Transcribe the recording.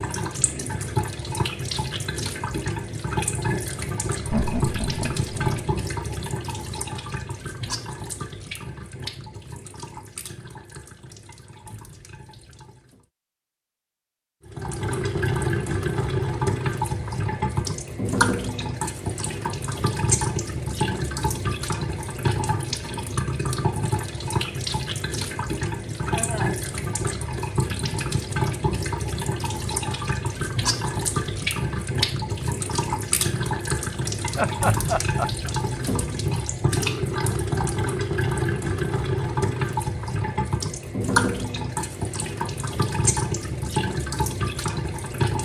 (no speech)